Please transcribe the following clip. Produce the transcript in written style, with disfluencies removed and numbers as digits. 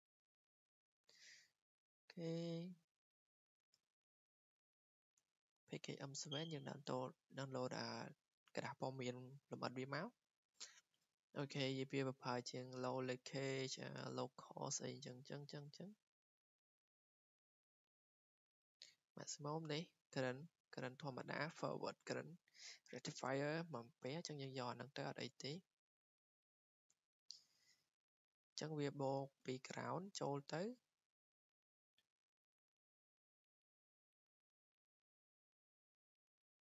Package âm Sven យើង download กระดาษព័ត៌មានលម្អិតវាមកអូខេនិយាយពីប្រផាជាង low leakage low cost អីចឹង maximum នេះ current ធម្មតា forward current rectifier 1 pair ចឹងយើងយកអាហ្នឹងទៅអត់អីទេចឹងវាបូកពី ground ចូលទៅ